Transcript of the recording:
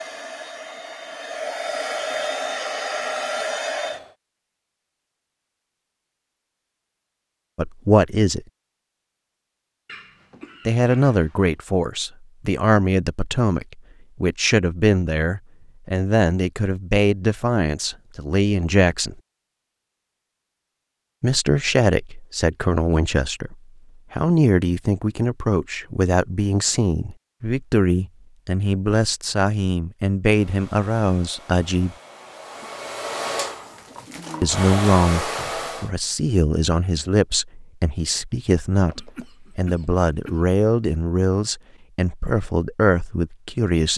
But what is it? They had another great force, the Army of the Potomac, which should have been there, and then they could have bade defiance to Lee and Jackson. "Mr. Shattuck," said Colonel Winchester, "how near do you think we can approach without being seen?" "Victory." Then he blessed Sahim and bade him arouse Ajib. "It is no wrong, for a seal is on his lips, and he speaketh not." And the blood railed in rills and purfled earth with curious